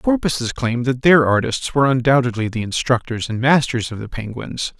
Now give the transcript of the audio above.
Porpoises claim that their artists were undoubtedly the instructors and masters of the penguins,